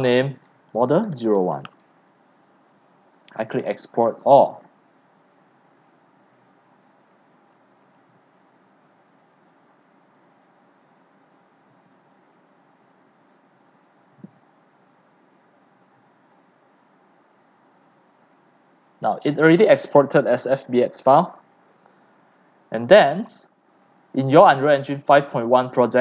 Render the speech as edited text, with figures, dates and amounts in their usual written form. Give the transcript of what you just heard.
name model 01. I click export all. Now it already exported as FBX file. And then in your Unreal Engine 5.1 project,